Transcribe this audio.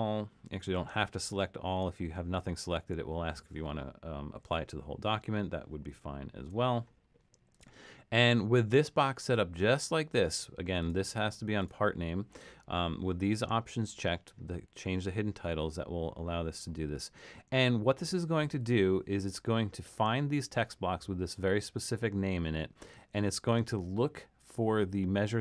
all. Actually, you don't have to select all. If you have nothing selected, it will ask if you want to apply it to the whole document. That would be fine as well. And with this box set up just like this, again, this has to be on part name. With these options checked, change the hidden titles, that will allow this to do this. And what this is going to do is it's going to find these text blocks with this very specific name in it, and it's going to look for the measure